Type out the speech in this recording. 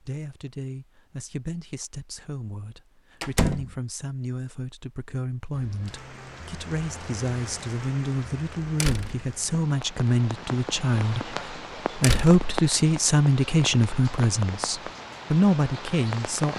Day after day, as he bent his steps homeward, returning from some new effort to procure employment, Kit raised his eyes to the window of the little room he had so much commended to the child, and hoped to see some indication of her presence. But nobody came, so